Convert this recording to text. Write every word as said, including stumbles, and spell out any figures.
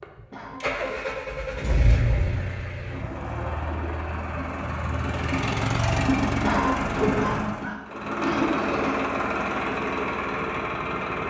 (no speech)